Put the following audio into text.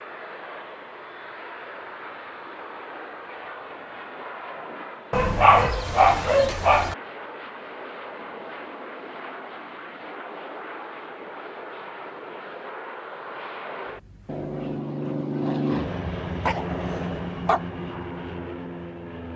(no speech)